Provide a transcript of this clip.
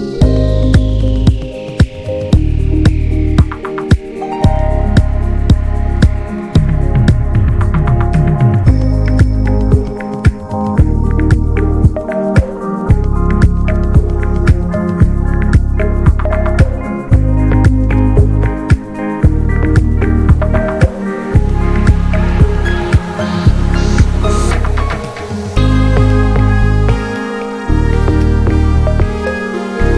(no speech)